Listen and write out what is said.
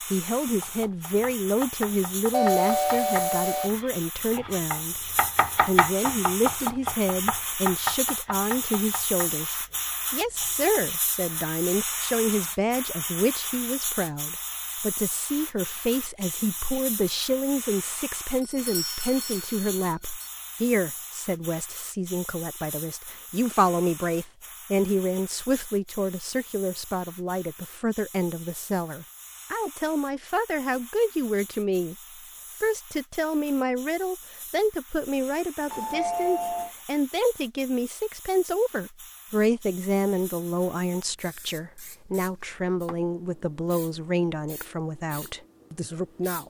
He held his head very low till his little master had got it over and turned it round, and then he lifted his head and shook it on to his shoulders. "Yes, sir," said Diamond, showing his badge of which he was proud. But to see her face as he poured the shillings and sixpences and pence into her lap. "Here," said West, seizing Colette by the wrist, "you follow me, Braith." And he ran swiftly toward a circular spot of light at the further end of the cellar. "I'll tell my father how good you were to me. First to tell me my riddle, then to put me right about the distance, and then to give me 6 over." Braith examined the low iron structure, now trembling with the blows rained on it from without. "This rook now,"